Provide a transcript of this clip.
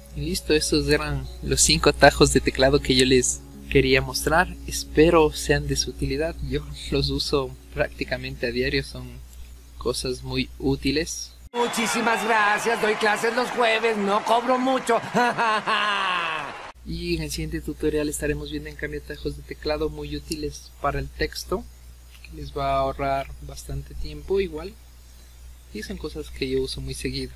Y listo, estos eran los 5 atajos de teclado que yo les quería mostrar. Espero sean de su utilidad. Yo los uso prácticamente a diario, son cosas muy útiles. Muchísimas gracias, doy clases los jueves, no cobro mucho. Y en el siguiente tutorial estaremos viendo en cambio atajos de teclado muy útiles para el texto, que les va a ahorrar bastante tiempo igual. Y son cosas que yo uso muy seguido.